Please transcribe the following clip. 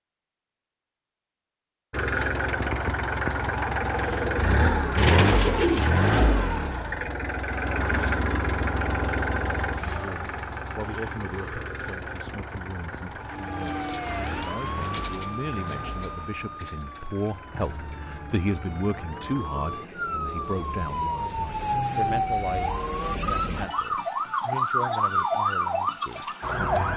While the automobile escaped the smoky ruins and we'll merely mention that the bishop is in poor health, that he has been working too hard, and that he broke down last night. Their mental life is sentimental, the enjoyment of an inner landscape.